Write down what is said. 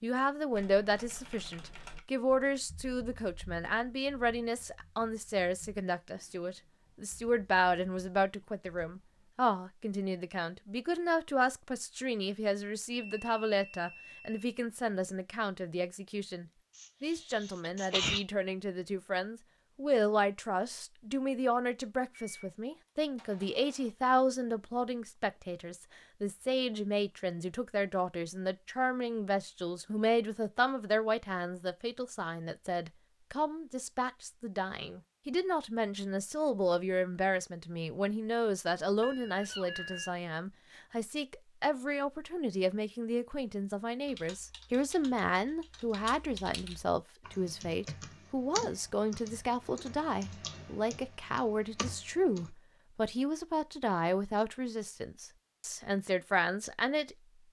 You have the window that is sufficient. Give orders to the coachman, and be in readiness on the stairs to conduct us to it." The steward bowed and was about to quit the room. "Ah," continued the Count, "be good enough to ask Pastrini if he has received the tavoletta, and if he can send us an account of the execution. These gentlemen," added he, turning to the two friends, "will, I trust, do me the honour to breakfast with me. Think of the 80,000 applauding spectators, the sage matrons who took their daughters, and the charming vestals who made with the thumb of their white hands the fatal sign that said, 'Come, dispatch the dying.' He did not mention a syllable of your embarrassment to me, when he knows that, alone and isolated as I am, I seek every opportunity of making the acquaintance of my neighbours. Here is a man who had resigned himself to his fate, who was going to the scaffold to die, like a coward, it is true, but he was about to die without resistance," answered Franz, "and it